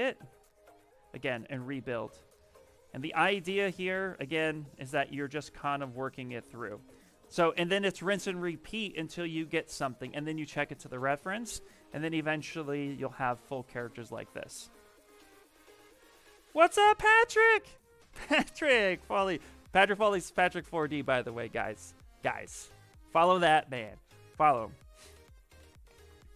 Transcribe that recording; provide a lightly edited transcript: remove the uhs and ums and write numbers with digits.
it again and rebuild. And the idea here, again, is that you're just kind of working it through. So, and then it's rinse and repeat until you get something, and then you check it to the reference, and then eventually you'll have full characters like this. What's up, Patrick? Patrick Foley. Patrick Foley's Patrick 4D, by the way, guys. Guys, follow that man. Follow him.